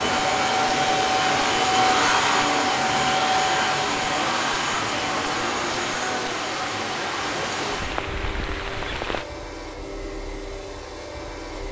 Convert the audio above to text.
(no speech)